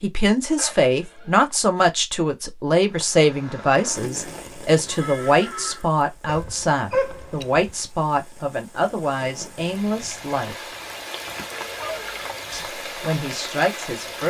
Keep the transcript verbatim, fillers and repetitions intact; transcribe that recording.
He pins his faith not so much to its labor-saving devices as to the white spot outside, the white spot of an otherwise aimless life. When he strikes his first